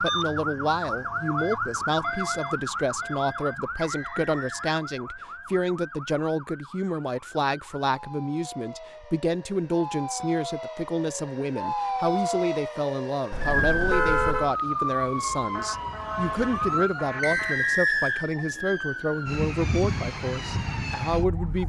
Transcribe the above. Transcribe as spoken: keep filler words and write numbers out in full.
but in a little while, Eumolpus, mouthpiece of the distressed and author of the present good understanding, fearing that the general good humor might flag for lack of amusement, began to indulge in sneers at the fickleness of women, how easily they fell in love, how readily they forgot even their own sons. You couldn't get rid of that watchman except by cutting his throat or throwing him overboard by force. How it would be